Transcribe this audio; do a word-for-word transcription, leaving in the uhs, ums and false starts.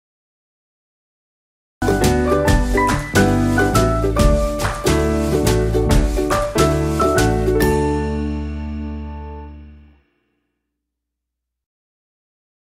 (no speech)